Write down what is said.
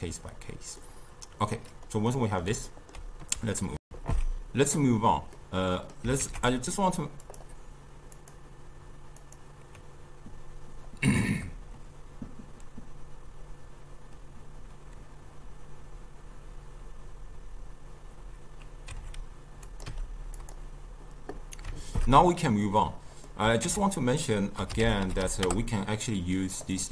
case by case. Okay, so once we have this, let's move on. I just want to now we can move on. I just want to mention again that we can actually use this